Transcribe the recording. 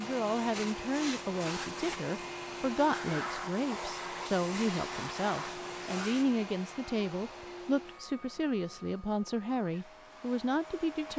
The girl, having turned away to tip her, forgot Lake's grapes, so he helped himself, and leaning against the table, looked superciliously upon Sir Harry, who was not to be deterred.